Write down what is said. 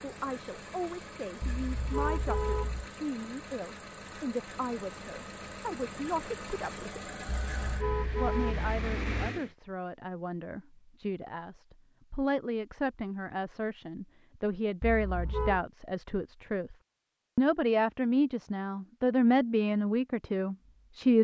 So I shall always say he used my daughter extremely ill, and if I was her, I would not have put up with it." "What made either of the others throw it, I wonder?" Jude asked, politely accepting her assertion, though he had very large doubts as to its truth. "Nobody after me just now, though there med be in a week or two. She is